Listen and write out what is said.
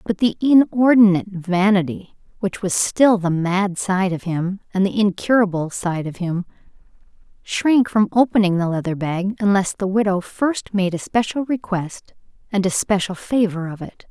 But the inordinate vanity, which was still the mad side of him and the incurable side of him, shrank from opening the leather bag unless the widow first made a special request and a special favor of it.